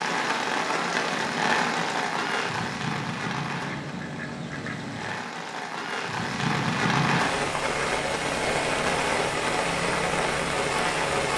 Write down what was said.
(no speech)